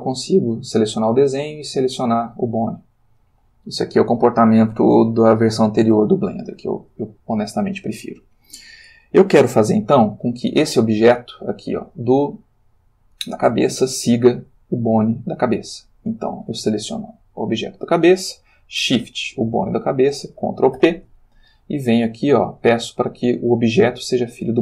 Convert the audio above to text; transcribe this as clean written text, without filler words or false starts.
consigo selecionar o desenho e selecionar o Bone. Isso aqui é o comportamento da versão anterior do Blender, que eu honestamente prefiro. Eu quero fazer então com que esse objeto aqui da cabeça siga o Bone da cabeça. Então eu seleciono o objeto da cabeça, Shift, o Bone da cabeça, Ctrl P, e venho aqui, peço para que o objeto seja filho do